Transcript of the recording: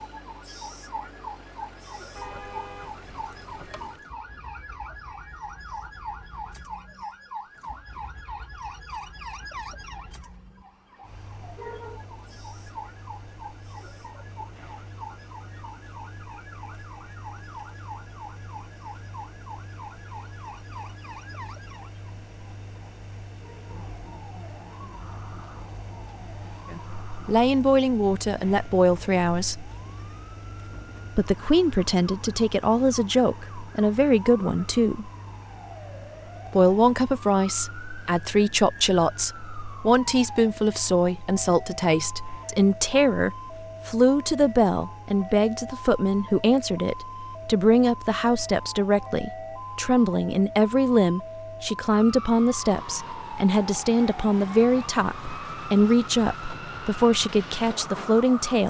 Lay in boiling water and let boil 3 hours. But the queen pretended to take it all as a joke, and a very good one too. Boil 1 cup of rice, add 3 chopped shallots, 1 teaspoonful of soy and salt to taste. In terror, flew to the bell and begged the footman who answered it to bring up the house steps directly. Trembling in every limb, she climbed upon the steps and had to stand upon the very top and reach up before she could catch the floating tail